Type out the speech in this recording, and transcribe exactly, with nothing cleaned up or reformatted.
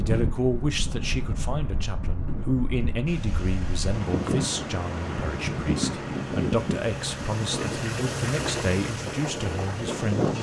Delacour wished that she could find a chaplain who in any degree resembled this charming parish priest, and Doctor X promised that he would the next day introduce to her his friend